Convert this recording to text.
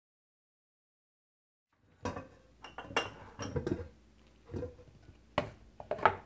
(no speech)